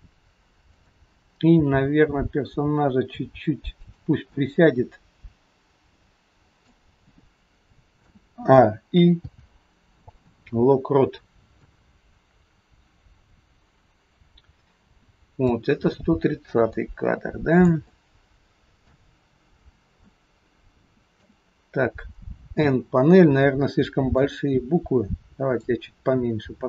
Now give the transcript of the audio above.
И, наверное, персонажа чуть-чуть пусть присядет. И Локрот. Вот, это 130-й кадр, да? Так, N-панель, наверное, слишком большие буквы. Давайте я чуть поменьше